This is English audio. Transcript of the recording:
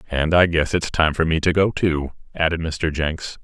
"And I guess it's time for me to go too," added Mr. Jenks.